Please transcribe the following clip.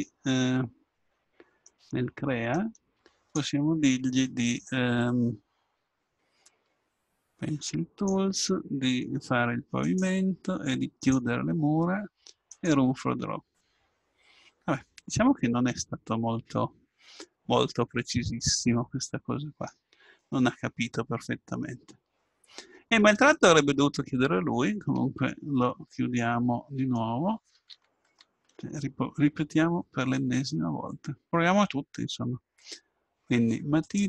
nel crea possiamo dirgli di Pencil Tools, di fare il pavimento e di chiudere le mura e Room for Draw. Vabbè, diciamo che non è stato molto precisissimo questa cosa qua, non ha capito perfettamente. Ma il tratto avrebbe dovuto chiudere lui, comunque lo chiudiamo di nuovo, ripetiamo per l'ennesima volta, proviamo a tutti insomma. Quindi matita